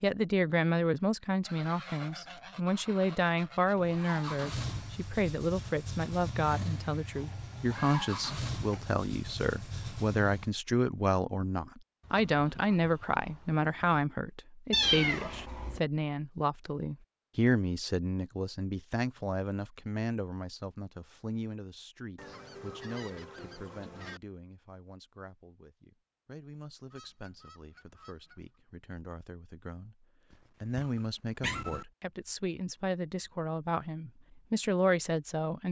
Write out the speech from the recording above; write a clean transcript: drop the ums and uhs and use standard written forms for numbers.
Yet the dear grandmother was most kind to me in all things, and when she lay dying far away in Nuremberg, she prayed that little Fritz might love God and tell the truth. Your conscience will tell you, sir, whether I construe it well or not. I don't. I never cry, no matter how I'm hurt. It's babyish, said Nan loftily. Hear me, said Nicholas, and be thankful I have enough command over myself not to fling you into the street, which no aid could prevent my doing if I once grappled with you. Right, we must live expensively for the first week, returned Arthur with a groan. And then we must make up for it. Kept it sweet in spite of the discord all about him. Mr. Lorry said so, and